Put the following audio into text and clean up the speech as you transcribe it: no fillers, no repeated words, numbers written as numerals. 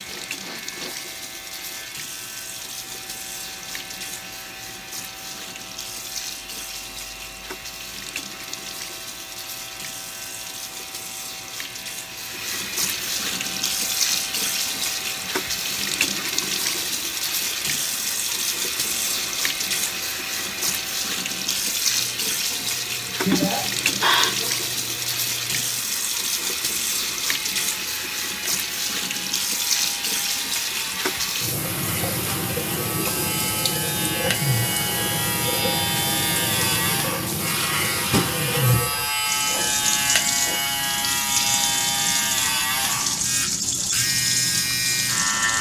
(no speech)